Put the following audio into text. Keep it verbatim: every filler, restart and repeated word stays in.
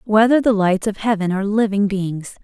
whether the lights of heaven are living beings.